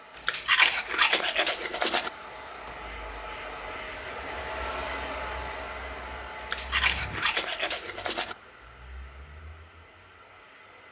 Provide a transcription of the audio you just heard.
(no speech)